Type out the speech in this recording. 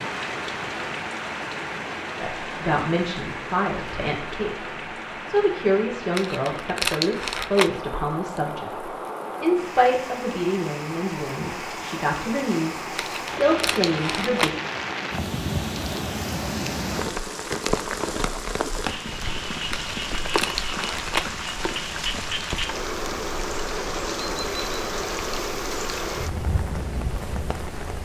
without mentioning fire to Aunt Kate, so the curious young girl kept her lips closed upon the subject. In spite of the beating rain and wind, she got to her knees, still clinging to her boots.